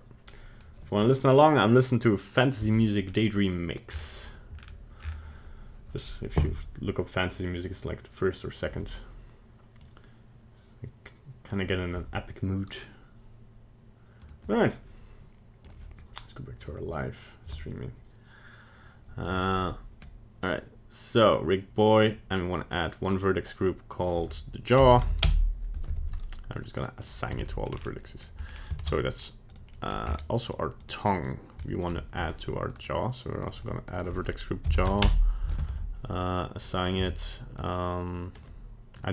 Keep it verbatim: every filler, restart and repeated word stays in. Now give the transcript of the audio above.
If you want to listen along, I'm listening to a Fantasy Music Daydream mix. Just if you look up fantasy music, it's like the first or second. Kind of get in an epic mood. Alright. Let's go back to our live streaming. Uh, Alright, so Rig Boy, and we want to add one vertex group called the jaw. I'm just gonna assign it to all the vertices. So that's uh, also our tongue we want to add to our jaw. So we're also gonna add a vertex group jaw, uh, assign it. Um,